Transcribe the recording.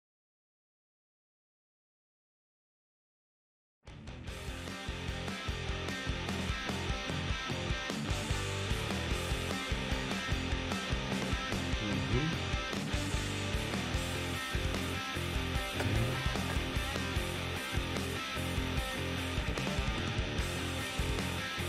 (no speech)